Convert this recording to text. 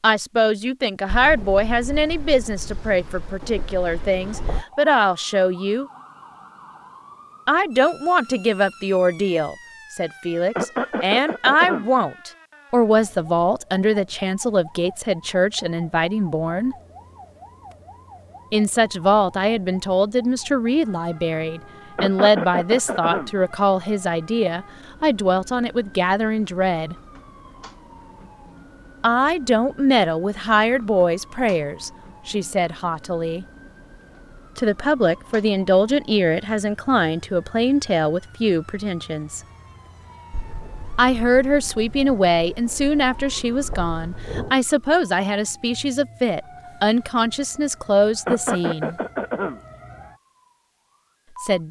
I suppose you think a hired boy hasn't any business to pray for particular things, but I'll show you. I don't want to give up the ordeal, said Felix, and I won't. Or was the vault under the chancel of Gateshead Church an inviting bourne? In such vault, I had been told, did Mr. Reed lie buried, and led by this thought to recall his idea, I dwelt on it with gathering dread. I don't meddle with hired boys' prayers, she said haughtily. To the public, for the indulgent ear, it has inclined to a plain tale with few pretensions. I heard her sweeping away, and soon after she was gone, I suppose I had a species of fit. Unconsciousness closed the scene, said